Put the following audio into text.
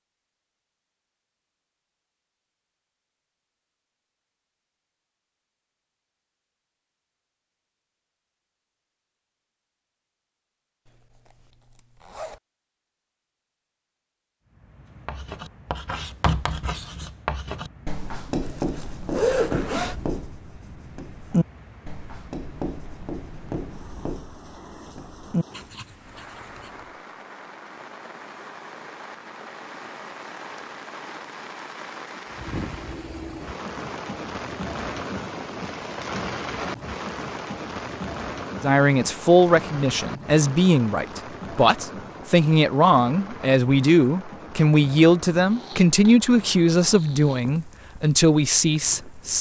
Desiring its full recognition as being right, but thinking it wrong, as we do, can we yield to them, continue to accuse us of doing, until we cease